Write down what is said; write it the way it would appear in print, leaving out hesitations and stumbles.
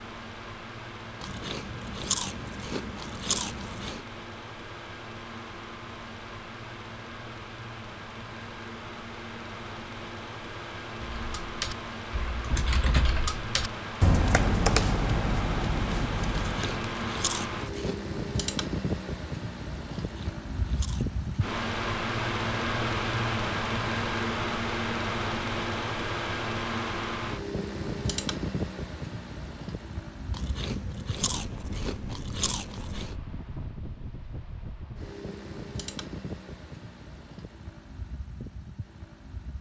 (no speech)